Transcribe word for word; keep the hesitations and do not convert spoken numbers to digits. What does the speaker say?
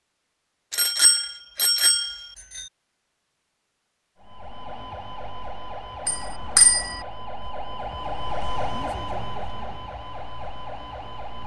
(no speech)